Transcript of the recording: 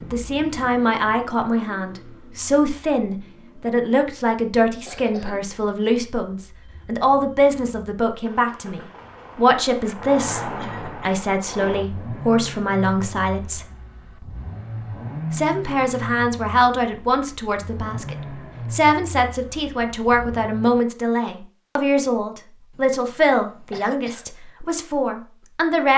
At the same time, my eye caught my hand, so thin that it looked like a dirty skin purse full of loose bones, and all the business of the book came back to me. "What ship is this?" I said slowly, hoarse from my long silence. 7 pairs of hands were held out at once towards the basket. 7 sets of teeth went to work without a moment's delay. 12 years old. Little Phil, the youngest, was 4, and the rest